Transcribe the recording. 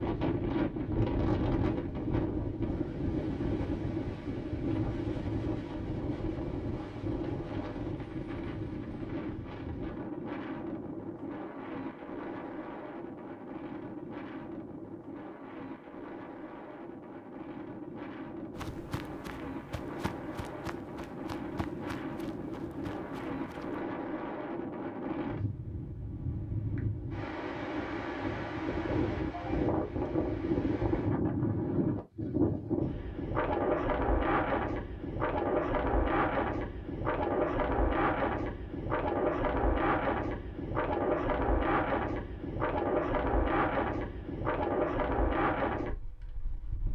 (no speech)